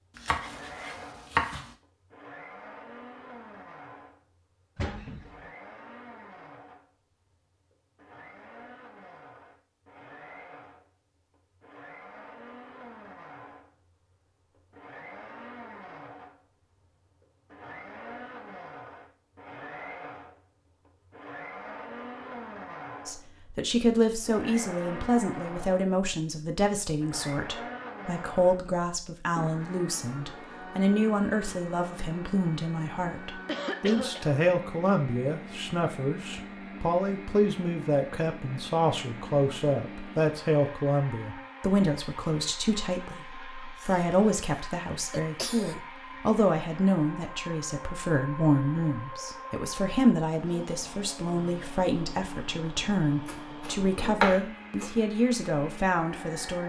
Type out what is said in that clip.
That she could live so easily and pleasantly without emotions of the devastating sort, my cold grasp of Alan loosened, and a new unearthly love of him bloomed in my heart. Thanks to Hail Columbia, Snuffers. Polly, please move that cup and saucer close up. That's Hail Columbia. The windows were closed too tightly, for I had always kept the house very cool, although I had known that Teresa preferred warm rooms. It was for him that I had made this first lonely, frightened effort to return, to recover, as he had years ago found for the story